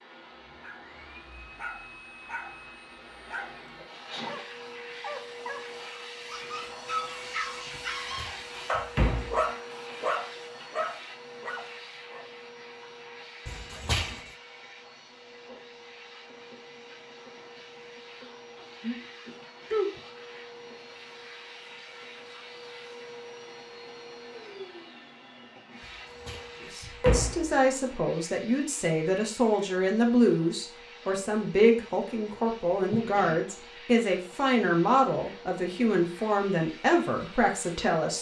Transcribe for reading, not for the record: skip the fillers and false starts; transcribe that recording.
Just as I suppose that you'd say that a soldier in the Blues, or some big hulking corporal in the Guards, is a finer model of the human form than ever Praxiteles